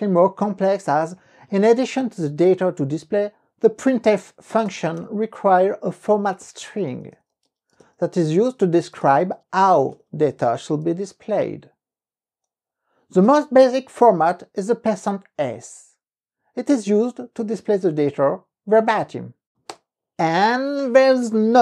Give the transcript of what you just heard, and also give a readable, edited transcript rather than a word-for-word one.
and more complex as, in addition to the data to display, the printf function requires a format string that is used to describe how data should be displayed. The most basic format is the %s. It is used to display the data verbatim. And there's no